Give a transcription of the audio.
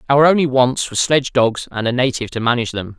Our only wants were sledge dogs and a native to manage them.